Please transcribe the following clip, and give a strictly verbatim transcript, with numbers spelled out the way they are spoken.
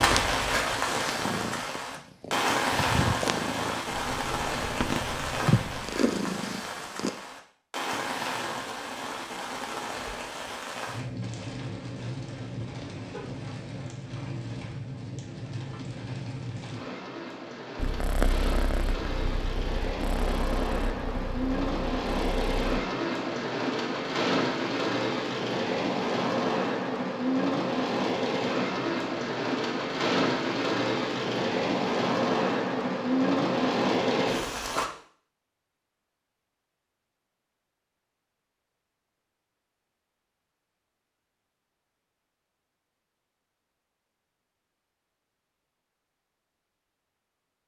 (no speech)